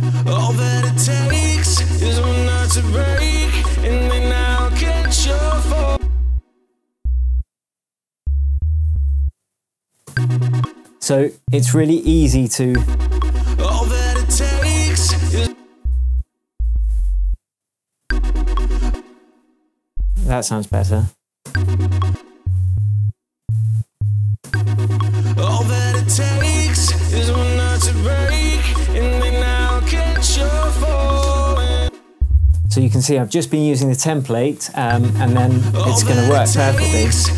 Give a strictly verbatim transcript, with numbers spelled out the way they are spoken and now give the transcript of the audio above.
All that it takes is one night to break, and then I'll catch your fall. So it's really easy to all that it takes is that sounds better. All that it takes is one night to break, and then I'll catch your falling. So you can see I've just been using the template, um, and then it's going to work perfectly.